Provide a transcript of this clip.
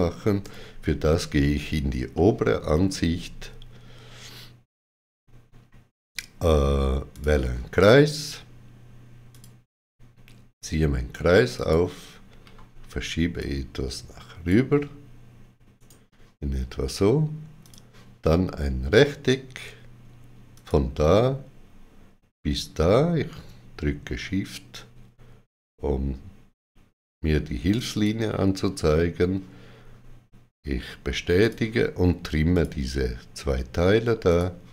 machen. Für das gehe ich in die obere Ansicht, wähle einen Kreis, ziehe meinen Kreis auf, verschiebe etwas nach rüber, in etwa so, dann ein Rechteck von da bis da. Ich drücke Shift, um mir die Hilfslinie anzuzeigen. Ich bestätige und trimme diese zwei Teile da.